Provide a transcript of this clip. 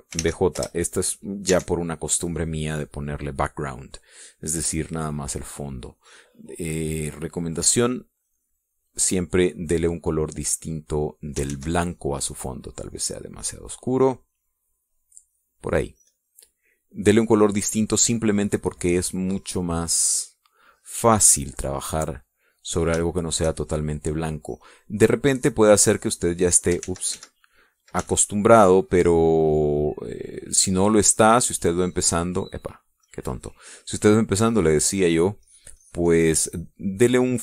BJ, esta es ya por una costumbre mía de ponerle background, es decir, nada más el fondo. Recomendación, siempre dele un color distinto del blanco a su fondo, tal vez sea demasiado oscuro, por ahí. Dele un color distinto simplemente porque es mucho más fácil trabajar sobre algo que no sea totalmente blanco. De repente puede hacer que usted ya esté acostumbrado, pero si no lo está, si usted va empezando, qué tonto, si usted va empezando, le decía yo, pues dele un